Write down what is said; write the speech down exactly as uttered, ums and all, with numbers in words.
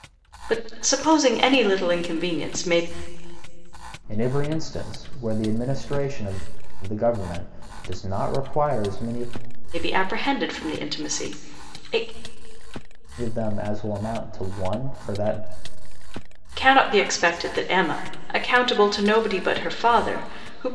But supposing any little inconvenience may... In every instance where the administration of the government does not require as many... may be apprehended from the intimacy, it... of them as will amount to one for that... cannot be expected that Emma, accountable to nobody but her father,